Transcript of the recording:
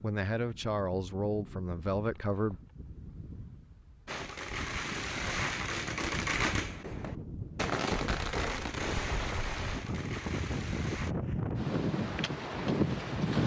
when the head of Charles rolled from the velvet-covered